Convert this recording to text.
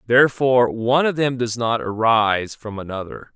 Therefore, one of them does not arise from another.